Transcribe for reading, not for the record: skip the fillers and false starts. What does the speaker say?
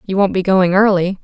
You won't be going early.